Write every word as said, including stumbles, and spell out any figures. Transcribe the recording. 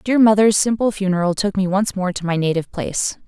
Dear mother's simple funeral took me once more to my native place.